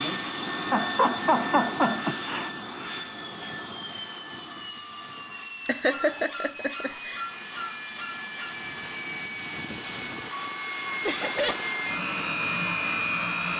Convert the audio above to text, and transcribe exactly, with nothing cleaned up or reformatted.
(no speech)